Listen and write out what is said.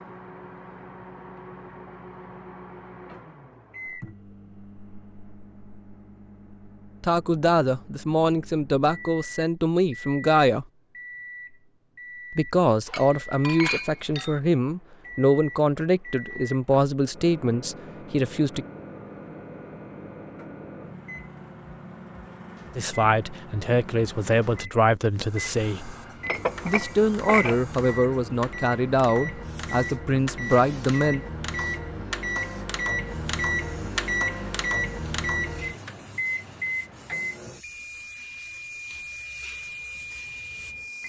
Taco Dada, this morning some tobacco was sent to me from Gaia. Because, out of amused affection for him, no one contradicted his impossible statements, he refused to. This fight, and Hercules was able to drive them into the sea. This stern order, however, was not carried out, as the prince bribed the men.